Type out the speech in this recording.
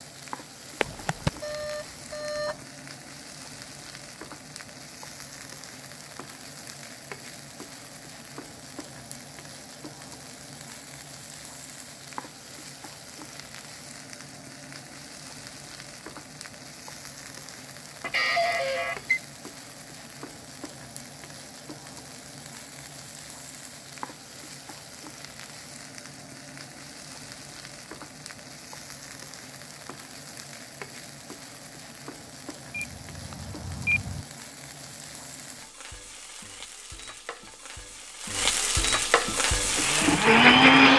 (no speech)